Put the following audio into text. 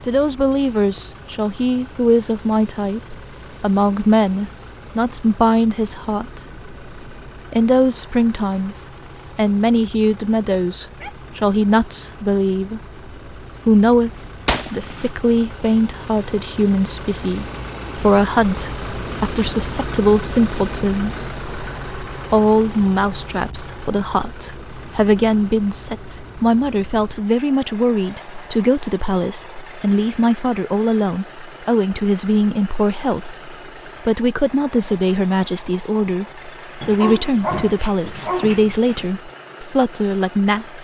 To those believers shall he who is of my type among men not bind his heart. In those springtimes and many-hued meadows shall he not believe, who knoweth the thickly faint-hearted human species for a hunt after susceptible simpletons. All mousetraps for the heart have again been set. My mother felt very much worried to go to the palace and leave my father all alone, owing to his being in poor health, but we could not disobey Her Majesty's order, so we returned to the palace 3 days later, flutter like gnats